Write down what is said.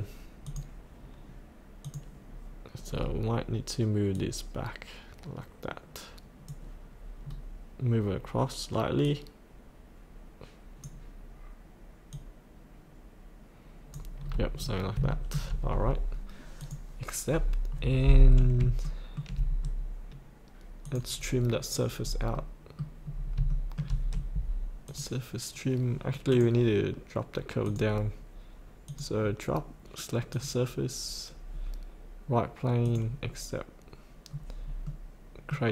So we might need to move this back like that. Move it across slightly. Yep, something like that. Alright. Except, and let's trim that surface out. Surface trim. Actually, we need to drop the curve down. So drop, select the surface, right plane, except